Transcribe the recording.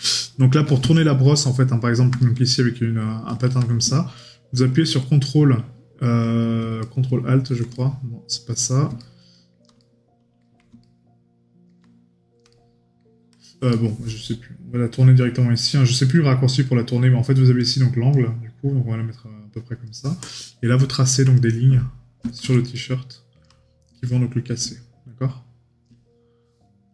Donc là, pour tourner la brosse, en fait, hein, par exemple, donc ici avec un pattern comme ça, vous appuyez sur CTRL Alt, je crois. Non, c'est pas ça. Bon, je sais plus. On va la tourner directement ici. Hein. Je sais plus le raccourci pour la tourner, mais en fait, vous avez ici donc l'angle, du coup, donc on va la mettre à peu près comme ça. Et là, vous tracez donc des lignes sur le t-shirt qui vont donc le casser. D'accord ?